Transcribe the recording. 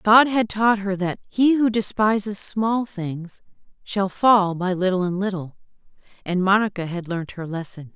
God had taught her that he who despises small things shall fall by little and little, and Monica had learnt her lesson.